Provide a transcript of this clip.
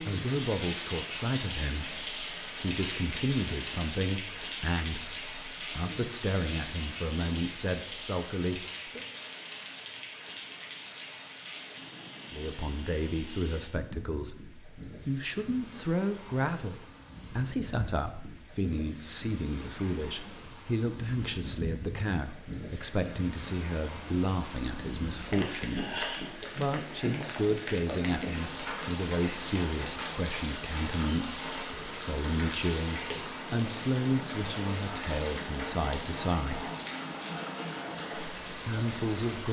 As Gobobbles caught sight of him, he discontinued his thumping and, after staring at him for a moment, said sulkily, whereupon Davy threw her spectacles. "You shouldn't throw gravel." As he sat up, feeling exceedingly foolish, he looked anxiously at the cow, expecting to see her laughing at his misfortune. But she stood gazing at him with a very serious expression of countenance, solemnly chewing, and slowly swishing her tail from side to side. Handfuls of